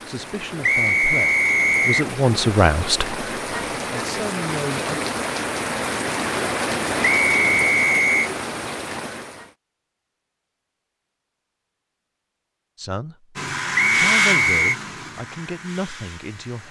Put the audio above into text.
Suspicion of foul play was at once aroused. Son, how they will, I can get nothing into your head.